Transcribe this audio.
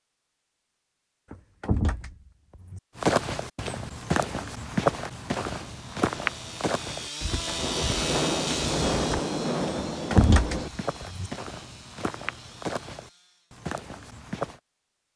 (no speech)